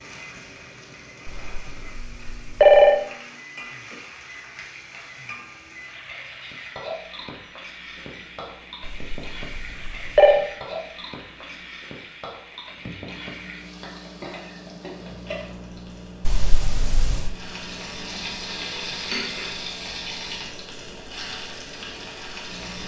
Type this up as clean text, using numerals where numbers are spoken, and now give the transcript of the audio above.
(no speech)